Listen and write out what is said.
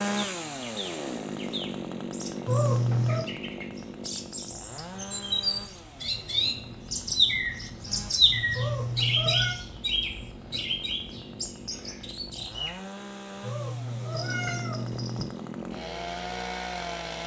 (no speech)